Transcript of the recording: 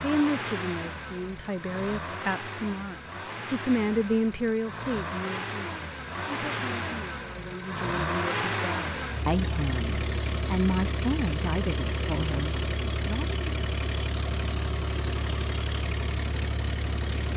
They enlisted in their scheme Tiberius Apsinoris, who commanded the imperial fleet in the Aegean. Until 10 years ago, when he joined in with his brother. And my son died of it for her.